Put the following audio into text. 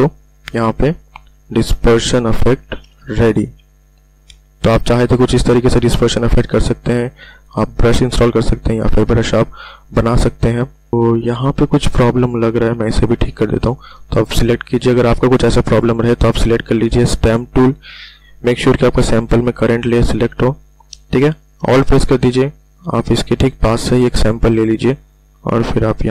यहाँ पे dispersion effect ready. तो आप चाहे तो कुछ इस तरीके से डिस्पर्शन इफेक्ट कर सकते हैं, आप ब्रश इंस्टॉल कर सकते हैं या फिर ब्रश आप बना सकते हैं। तो यहाँ पे कुछ प्रॉब्लम लग रहा है, मैं इसे भी ठीक कर देता हूँ। तो आप सिलेक्ट कीजिए, अगर आपका कुछ ऐसा प्रॉब्लम रहे तो आप सिलेक्ट कर लीजिए स्टैम्प टूल। मेक श्योर कि आपका सैंपल में करंट लेयर सिलेक्ट हो, ठीक है। ऑल प्रेस कर दीजिए, आप इसके ठीक पास से ही एक सैंपल ले लीजिए और फिर आप